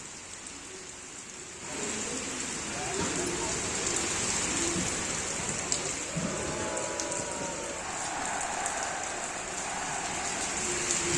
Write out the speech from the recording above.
(no speech)